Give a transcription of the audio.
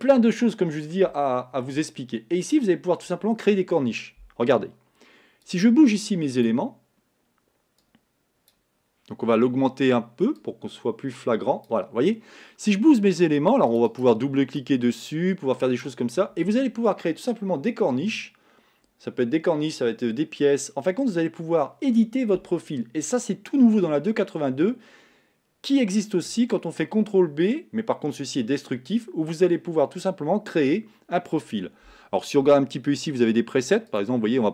plein de choses, comme je vous dis, à vous expliquer. Et ici, vous allez pouvoir tout simplement créer des corniches. Regardez. Si je bouge ici mes éléments, donc on va l'augmenter un peu pour qu'on soit plus flagrant. Voilà, vous voyez. Si je bouge mes éléments, alors on va pouvoir double-cliquer dessus, pouvoir faire des choses comme ça. Et vous allez pouvoir créer tout simplement des corniches. Ça peut être des corniches, ça va être des pièces. En fin de compte, vous allez pouvoir éditer votre profil. Et ça, c'est tout nouveau dans la 2.82, qui existe aussi quand on fait CTRL-B, mais par contre, ceci est destructif, où vous allez pouvoir tout simplement créer un profil. Alors, si on regarde un petit peu ici, vous avez des presets. Par exemple, vous voyez, on va